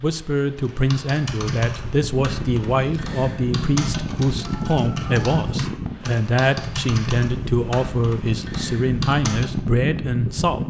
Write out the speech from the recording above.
whispered to Prince Andrew that this was the wife of the priest whose home it was, and that she intended to offer his Serene Highness bread and salt.